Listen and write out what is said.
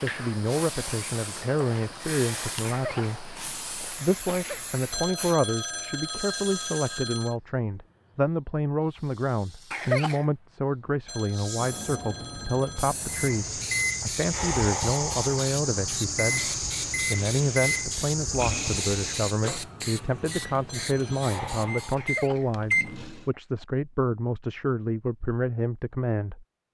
there should be no repetition of his harrowing experience with Nalatu. This wife and the 24 others should be carefully selected and well trained. Then the plane rose from the ground, and in a moment soared gracefully in a wide circle till it topped the tree. "I fancy there is no other way out of it," he said. In any event, the plane is lost to the British government. He attempted to concentrate his mind upon the 24 lives, which this great bird most assuredly would permit him to command.